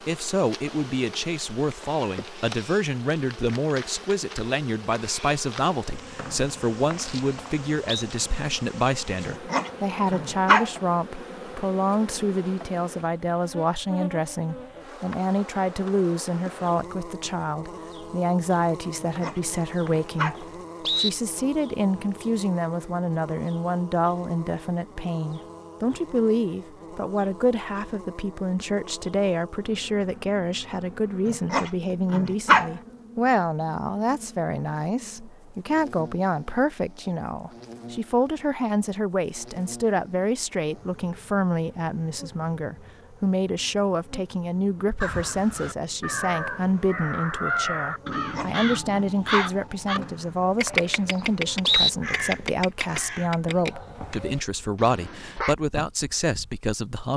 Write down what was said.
If so, it would be a chase worth following, a diversion rendered the more exquisite to Lanyard by the spice of novelty, since for once he would figure as a dispassionate bystander. They had a childish romp, prolonged through the details of Idela's washing and dressing, and Annie tried to lose in her frolic with the child the anxieties that had beset her waking. She succeeded in confusing them with one another in one dull, indefinite pain. Don't you believe but what a good half of the people in church today are pretty sure that Gerrish had a good reason for behaving indecently? Well, now, that's very nice. You can't go beyond perfect, you know. She folded her hands at her waist and stood up very straight, looking firmly at Mrs. Munger, who made a show of taking a new grip of her senses as she sank unbidden into a chair. I understand it includes representatives of all the stations and conditions present except the outcasts beyond the rope. Of interest for Roddy, but without success because of the